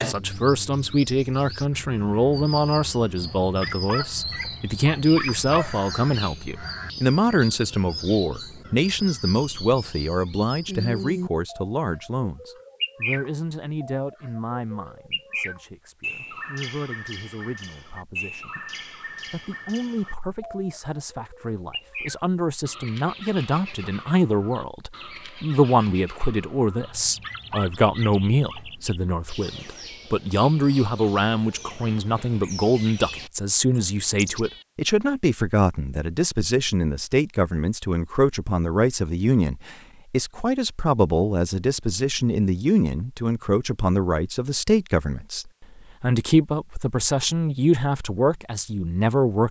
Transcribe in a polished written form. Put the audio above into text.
Such first stumps we take in our country and roll them on our sledges, bawled out the voice. If you can't do it yourself, I'll come and help you. In the modern system of war, nations the most wealthy are obliged to have recourse to large loans. There isn't any doubt in my mind, said Shakespeare, reverting to his original proposition, that the only perfectly satisfactory life is under a system not yet adopted in either world, the one we have quitted or this. I've got no meal, said the North Wind, but yonder you have a ram which coins nothing but golden ducats as soon as you say to it. It should not be forgotten that a disposition in the state governments to encroach upon the rights of the Union is quite as probable as a disposition in the Union to encroach upon the rights of the state governments. And to keep up with the procession, you'd have to work as you never worked